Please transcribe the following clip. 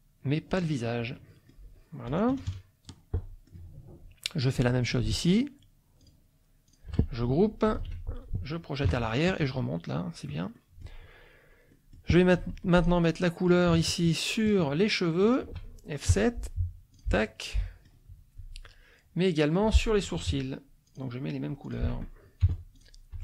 mais pas le visage. Voilà. Je fais la même chose ici. Je groupe, je projette à l'arrière et je remonte là, c'est bien. Je vais maintenant mettre la couleur ici sur les cheveux, F7, tac, mais également sur les sourcils. Donc je mets les mêmes couleurs.